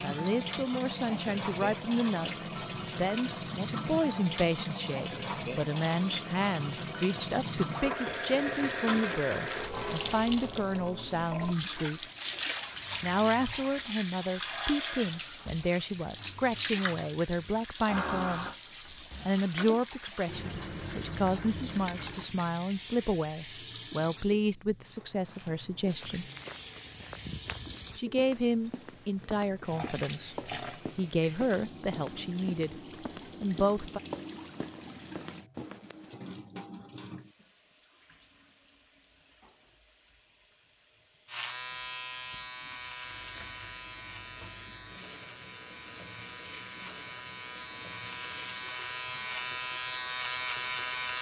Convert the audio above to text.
A little more sunshine to ripen the nut. Then not a boy's impatient shake, but a man's hand reached up to pick it gently from the burr, and find the kernel sound and sweet. An hour afterward her mother peeped in, and there she was, scratching away with her black pinafore on, and an absorbed expression which caused Mrs. March to smile and slip away, well pleased with the success of her suggestion. She gave him entire confidence. He gave her the help she needed, and both